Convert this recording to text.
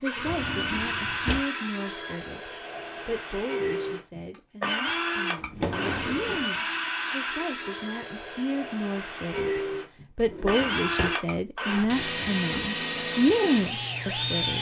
His wife did not appear nor further, but boldly she said, and His wife did not appear nor further, but boldly she said, and that's a man. A flitter.